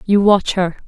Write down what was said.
You watch her.